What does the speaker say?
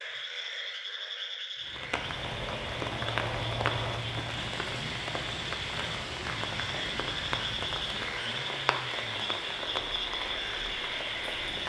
(no speech)